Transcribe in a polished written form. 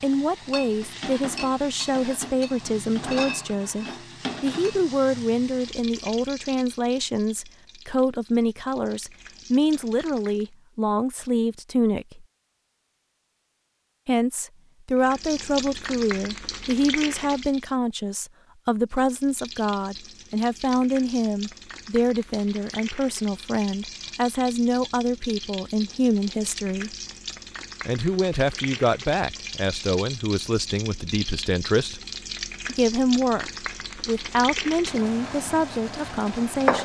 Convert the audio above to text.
In what ways did his father show his favoritism towards Joseph? The Hebrew word rendered in the older translations, coat of many colors, means literally long-sleeved tunic. Hence, throughout their troubled career, the Hebrews have been conscious of the presence of God and have found in Him their defender and personal friend, as has no other people in human history. "And who went after you got back?" asked Owen, who was listening with the deepest interest. "Give him work," without mentioning the subject of compensation.